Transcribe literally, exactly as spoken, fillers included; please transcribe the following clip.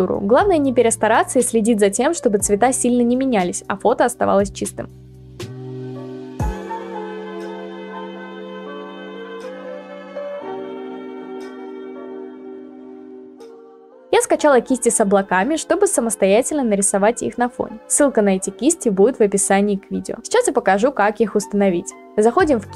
Главное не перестараться и следить за тем, чтобы цвета сильно не менялись, а фото оставалось чистым. Я скачала кисти с облаками, чтобы самостоятельно нарисовать их на фоне. Ссылка на эти кисти будет в описании к видео. Сейчас я покажу, как их установить. Заходим в